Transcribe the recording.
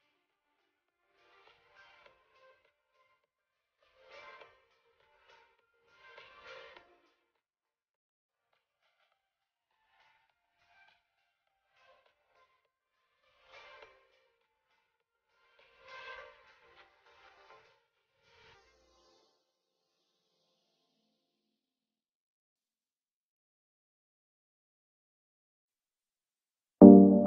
(no speech)